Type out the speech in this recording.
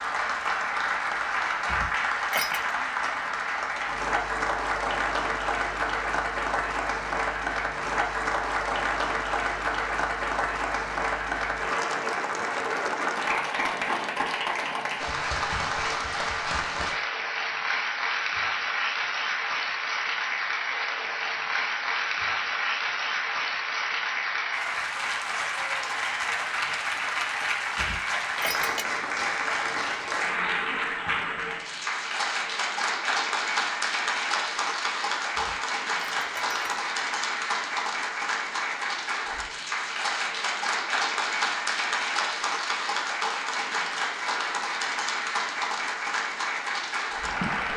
(no speech)